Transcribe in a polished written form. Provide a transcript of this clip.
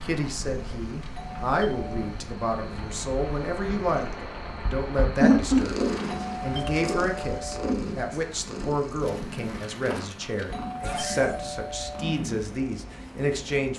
Kitty, said he, I will read to the bottom of your soul whenever you like. Don't let that disturb you. And he gave her a kiss, at which the poor girl became as red as a cherry. Accept such steeds as these in exchange